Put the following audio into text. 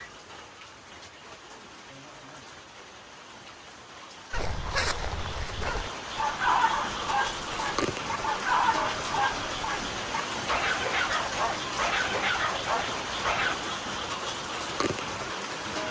(no speech)